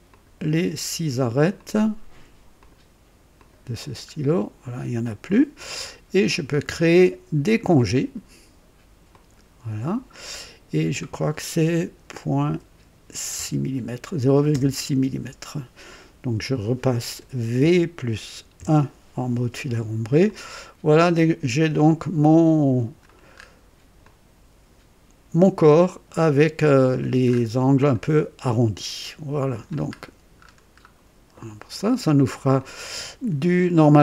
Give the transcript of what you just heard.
les 6 arêtes de ce stylo. Voilà, il n'y en a plus. Et je peux créer des congés. Voilà. Et je crois que c'est 0,6 mm, 0,6 mm. Donc je repasse V plus 1 en mode filaire ombré. Voilà, j'ai donc mon corps avec les angles un peu arrondis. Voilà, donc pour ça nous fera du normal.